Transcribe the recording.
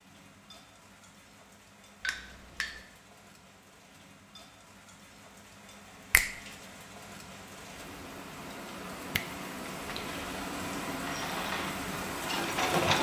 (no speech)